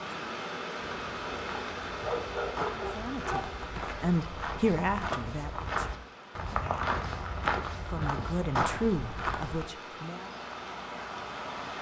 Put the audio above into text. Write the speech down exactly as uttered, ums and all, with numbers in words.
vanity, and hereafter that which from the good and true, of which now